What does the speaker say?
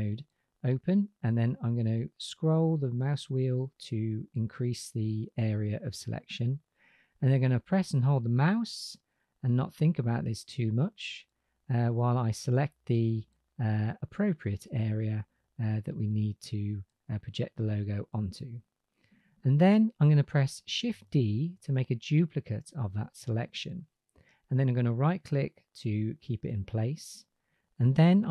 mode open, and then I'm going to scroll the mouse wheel to increase the area of selection, and then going to press and hold the mouse and not think about this too much while I select the appropriate area that we need to project the logo onto. And then I'm going to press Shift D to make a duplicate of that selection, and then I'm going to right click to keep it in place, and then